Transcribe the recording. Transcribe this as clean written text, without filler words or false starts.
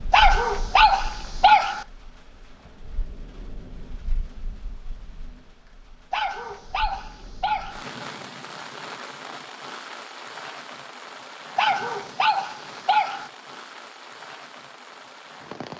(no speech)